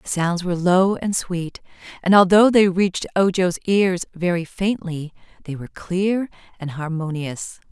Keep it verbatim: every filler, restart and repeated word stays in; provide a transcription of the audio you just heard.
The sounds were low and sweet, and although they reached Ojo's ears very faintly, they were clear and harmonious.